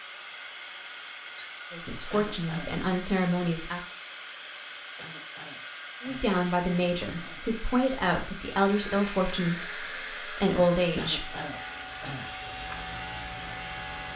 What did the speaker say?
misfortunes and unceremonious acts. Moved down by the Major, who pointed out that the elder's ill fortunes and old age